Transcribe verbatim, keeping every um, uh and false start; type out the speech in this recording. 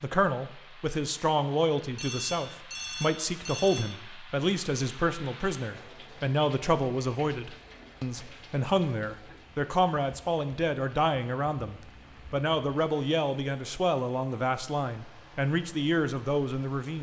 The colonel, with his strong loyalty to the South, might seek to hold him, at least as his personal prisoner, and now the trouble was avoided, and hung there, their comrades falling dead or dying around them. But now the rebel yell began to swell along the vast line, and reach the ears of those in the ravine.